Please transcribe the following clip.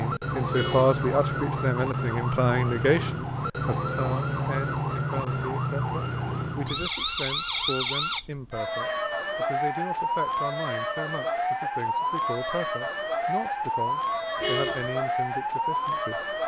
insofar as we attribute to them anything implying negation, as term, end, infirmity, etc., we to this extent call them imperfect, because they do not affect our mind so much as the things which we call perfect, not because they have any intrinsic deficiency.